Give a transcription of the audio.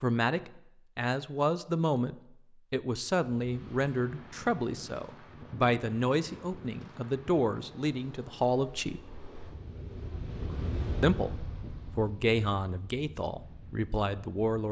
Dramatic as was the moment, it was suddenly rendered trebly so by the noisy opening of the doors leading to the Hall of Chief. "Simple, for Gahan of Gathol," replied the warlord.